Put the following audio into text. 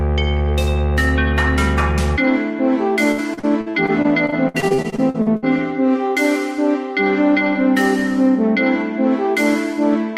(no speech)